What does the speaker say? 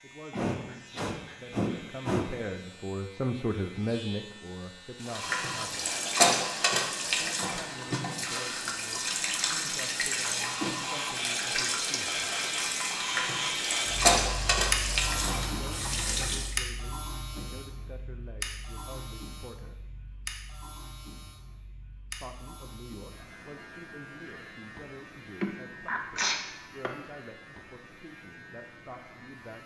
It was that we had come prepared for some sort of mesmeric or hypnotic process. Noticed that her legs would hardly support her. Cotton of New York was chief engineer to General Purdue at Foxford, where he directed fortifications that stopped the advance